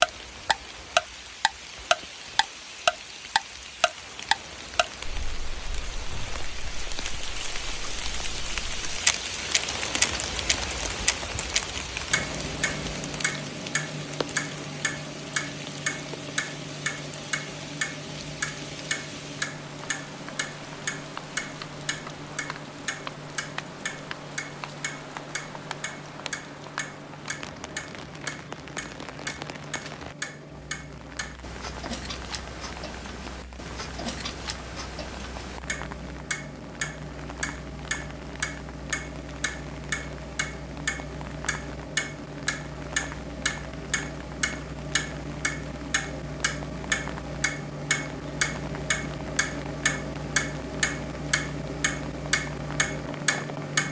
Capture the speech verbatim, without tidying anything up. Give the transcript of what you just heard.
(no speech)